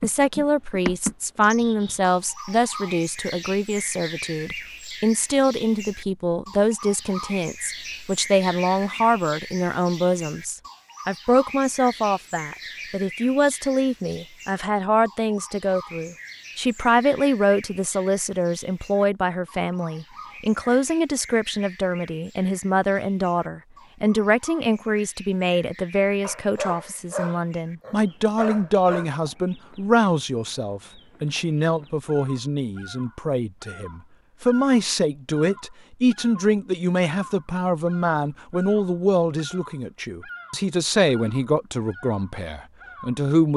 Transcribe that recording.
the secular priests, finding themselves thus reduced to a grievous servitude, instilled into the people those discontents which they had long harbored in their own bosoms. I've broke myself off that, but if you was to leave me, I've had hard things to go through. She privately wrote to the solicitors employed by her family, enclosing a description of Dermody and his mother and daughter, and directing inquiries to be made at the various coach offices in London. My darling, darling husband, rouse yourself. And she knelt before his knees and prayed to him. For my sake do it. Eat and drink that you may have the power of a man when all the world is looking at you. What was he to say when he got to Granpere, and to whom